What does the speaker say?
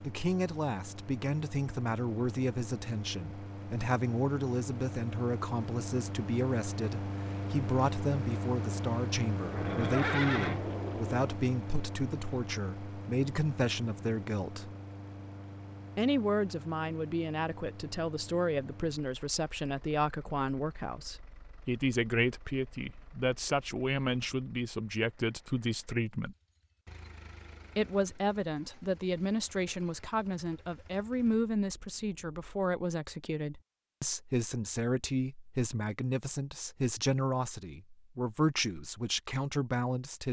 The king at last began to think the matter worthy of his attention, and having ordered Elizabeth and her accomplices to be arrested, he brought them before the Star Chamber, where they freely, without being put to the torture, made confession of their guilt. Any words of mine would be inadequate to tell the story of the prisoner's reception at the Occoquan workhouse. It is a great pity that such women should be subjected to this treatment. It was evident that the administration was cognizant of every move in this procedure before it was executed. His sincerity, his magnificence, his generosity were virtues which counterbalanced his